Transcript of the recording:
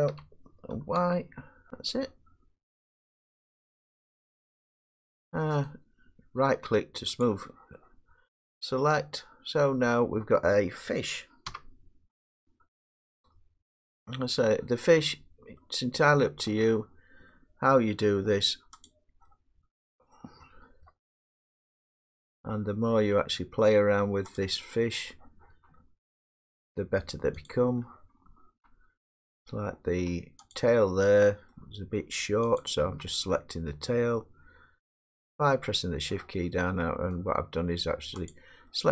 a white. That's it. Right click to smooth select. So now we've got a fish. So the fish, it's entirely up to you how you do this, and the more you actually play around with this fish, the better they become. It's like the tail there is a bit short, so I'm just selecting the tail by pressing the shift key down, and what I've done is actually